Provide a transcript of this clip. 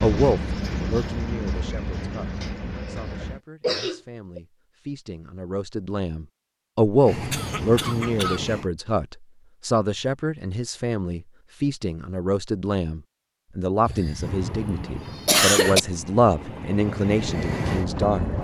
A wolf lurking near the shepherd's hut saw the shepherd and his family feasting on a roasted lamb. A wolf lurking near the shepherd's hut saw the shepherd and his family feasting on a roasted lamb, and the loftiness of his dignity, but it was his love and inclination to the king's daughter